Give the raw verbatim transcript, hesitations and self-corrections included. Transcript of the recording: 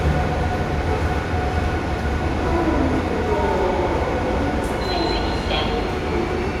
(no speech)